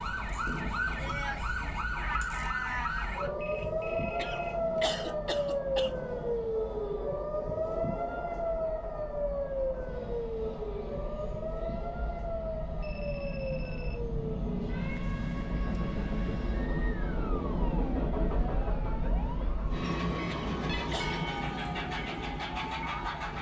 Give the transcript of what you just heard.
(no speech)